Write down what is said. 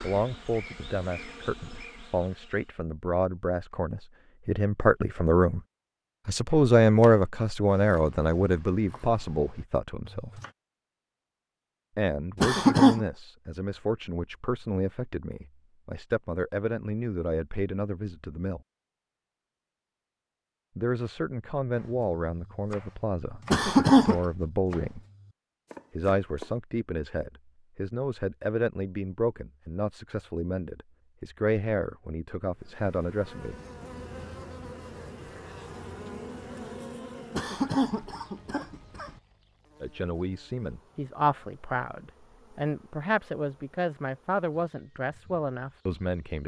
The long folds of the damask curtain, falling straight from the broad brass cornice, hid him partly from the room. "I suppose I am more of a cuss to an arrow than I would have believed possible," he thought to himself. And, worse even than this, as a misfortune which personally affected me, my stepmother evidently knew that I had paid another visit to the mill. There is a certain convent wall round the corner of the plaza, the door of the Bull Ring. His eyes were sunk deep in his head. His nose had evidently been broken and not successfully mended. His grey hair, when he took off his hat on addressing me. A Genoese seaman. He's awfully proud. And perhaps it was because my father wasn't dressed well enough. Those men came to